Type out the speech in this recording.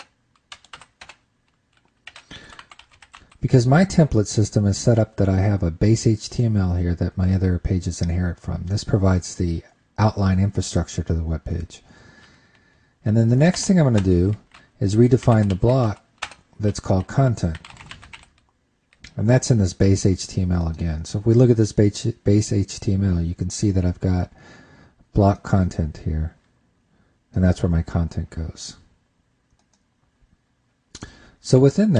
Because my template system is set up that I have a base HTML here that my other pages inherit from. This provides the outline infrastructure to the web page. And then the next thing I'm going to do is redefine the block that's called content. And that's in this base HTML again. So if we look at this base HTML, you can see that I've got block content here. And that's where my content goes. So within that,